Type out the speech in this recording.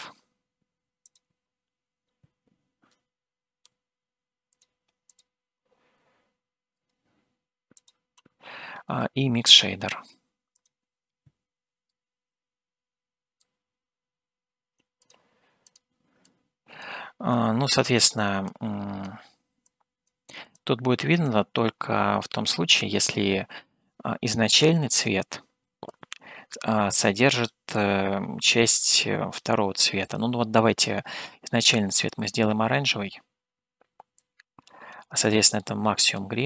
И Mix Shader. Ну, соответственно, тут будет видно только в том случае, если изначальный цвет содержит часть второго цвета. Ну вот давайте изначальный цвет мы сделаем оранжевый. Соответственно, это максимум green.